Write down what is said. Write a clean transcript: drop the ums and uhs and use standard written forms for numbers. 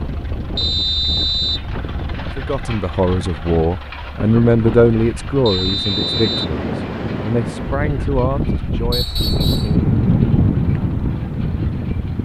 Forgotten the horrors of war, and remembered only its glories and its victories, and they sprang to arms as joyous as before.